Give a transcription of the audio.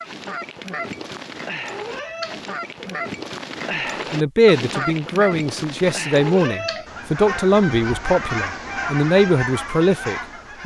And a beard that had been growing since yesterday morning, for Dr. Lumbey was popular and the neighbourhood was prolific,